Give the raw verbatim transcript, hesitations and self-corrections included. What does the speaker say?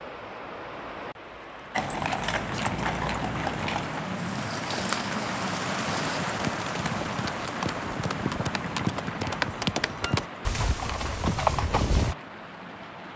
(no speech)